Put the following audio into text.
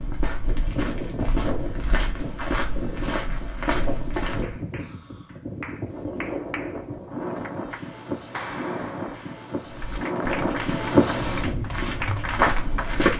(no speech)